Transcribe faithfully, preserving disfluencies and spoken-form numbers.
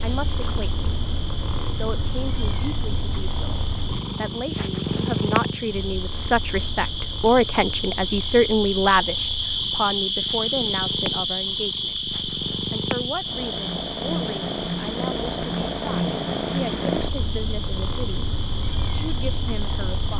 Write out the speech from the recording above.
I must acquaint you, though it pains me deeply to do so, that lately you have not treated me with such respect or attention as you certainly lavished upon me before the announcement of our engagement. And for what reason or reasons I now wish to be apprised. He had finished his business in the city. She would give him her reply.